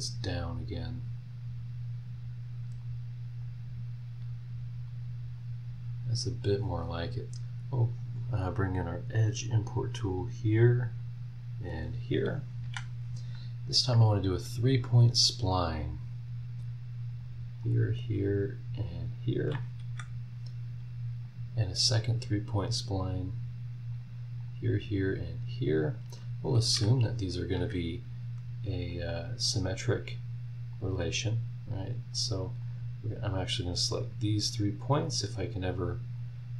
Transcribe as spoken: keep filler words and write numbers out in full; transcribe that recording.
this down again. That's a bit more like it. We'll uh, bring in our edge import tool here and here. This time I want to do a three-point spline. Here, here, and here. And a second three-point spline. Here, here, and here. We'll assume that these are going to be a uh, symmetric relation, right? So I'm actually going to select these three points if I can ever